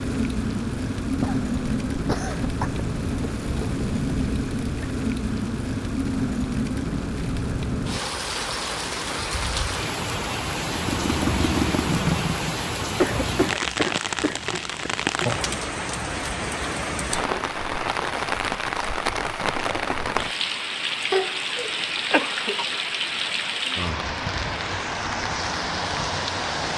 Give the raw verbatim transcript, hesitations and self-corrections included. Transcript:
(no speech)